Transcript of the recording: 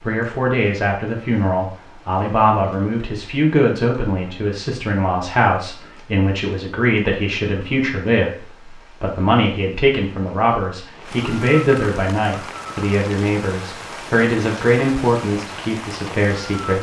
3 or 4 days after the funeral, Ali Baba removed his few goods openly to his sister-in-law's house, in which it was agreed that he should in future live. But the money he had taken from the robbers he conveyed thither by night to the other neighbors, for it is of great importance to keep this affair secret.